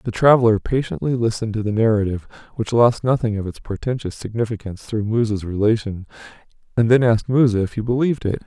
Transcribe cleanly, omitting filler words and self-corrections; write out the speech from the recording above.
The traveler patiently listened to the narrative, which lost nothing of its portentous significance through Musa's relation, and then asked Musa if he believed it.